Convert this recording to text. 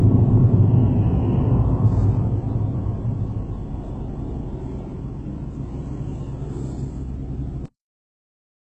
(no speech)